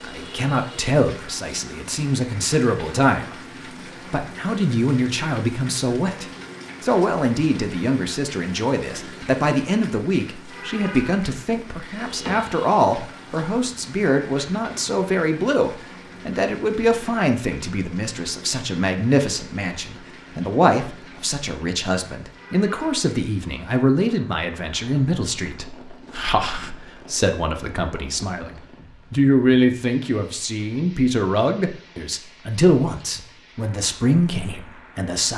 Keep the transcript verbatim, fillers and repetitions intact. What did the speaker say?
I cannot tell precisely. It seems a considerable time. But how did you and your child become so wet? So well indeed did the younger sister enjoy this, that by the end of the week, she had begun to think perhaps after all, her host's beard was not so very blue, and that it would be a fine thing to be the mistress of such a magnificent mansion, and the wife of such a rich husband. In the course of the evening, I related my adventure in Middle Street. "Ha!" said one of the company, smiling. "Do you really think you have seen Peter Rugg?" "Until once, when the spring came, and the